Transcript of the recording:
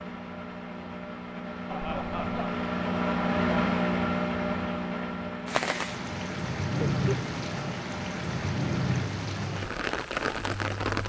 (no speech)